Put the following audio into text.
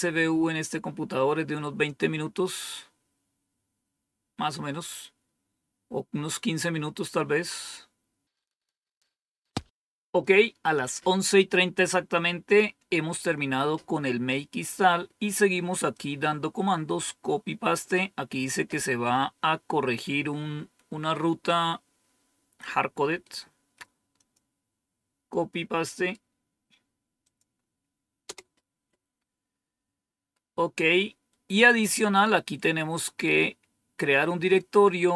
CPU en este computador es de unos 20 minutos, más o menos, o unos 15 minutos tal vez. Ok, a las 11:30 exactamente hemos terminado con el make install y seguimos aquí dando comandos copy paste. Aquí dice que se va a corregir una ruta hardcoded. Copy paste. Ok, y adicional aquí tenemos que crear un directorio